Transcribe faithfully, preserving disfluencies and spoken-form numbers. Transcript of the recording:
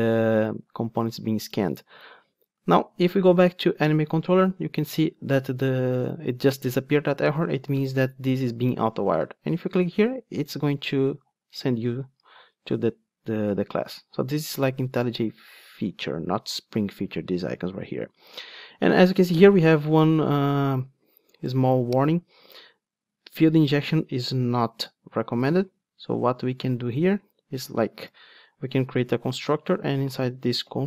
uh, components being scanned. Now if we go back to Anime Controller, you can see that the it just disappeared, that error. It means that this is being auto-wired, and if you click here, it's going to send you to the, the, the class. So this is like IntelliJ feature, not Spring feature, these icons right here. And as you can see here, we have one uh, small warning. Field injection is not recommended. So what we can do here is like we can create a constructor, and inside this constructor